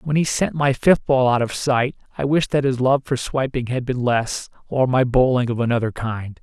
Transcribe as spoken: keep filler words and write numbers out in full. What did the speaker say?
When he sent my fifth ball out of sight, I wished that his love for swiping had been less, or my bowling of another kind.